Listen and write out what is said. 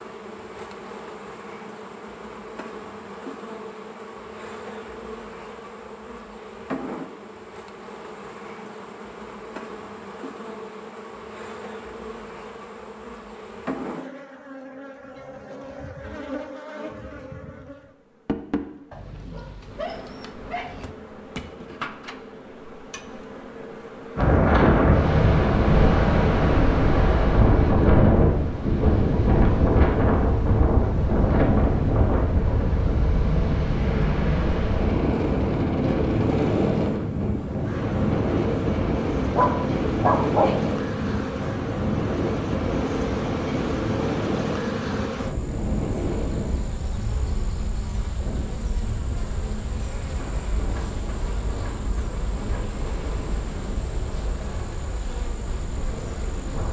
(no speech)